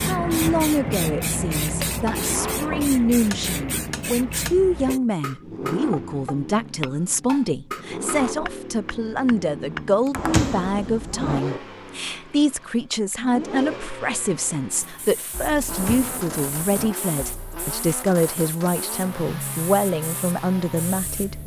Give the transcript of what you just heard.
How long ago it seems, that spring noonshine, when two young men, we will call them Dactyl and Spondy, set off to plunder the golden bag of time. These creatures had an oppressive sense that first youth was already fled, which discoloured his right temple, welling from under the matted